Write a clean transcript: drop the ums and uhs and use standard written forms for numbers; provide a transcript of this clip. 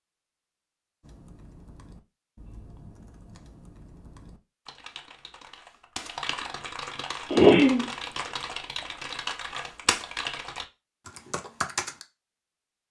(no speech)